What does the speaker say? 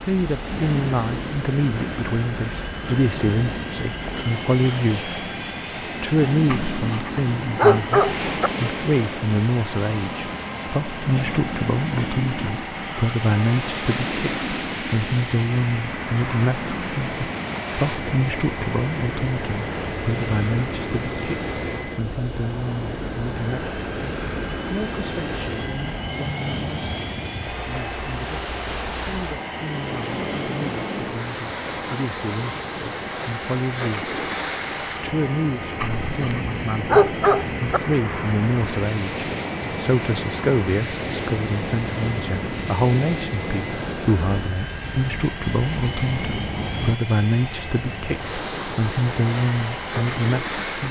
Read a thin line intermediate between the idiosyncrasy and folly of youth, two removed from sin and behaviour, and free from remorse of age, but indestructible and tempting, whether by nature predicted, when things go wrong and it will not simple, but indestructible or tempting, whether by nature predicted, when things go wrong and it will not simple. No crucifixion or something else. And folly of youth, two removed from the sin of manhood, and free from remorse of age. So to Scovius discovered in Sentimentia a whole nation of people who hibernate, indestructible or tempting, whether by nature to be kicked when things go wrong and it will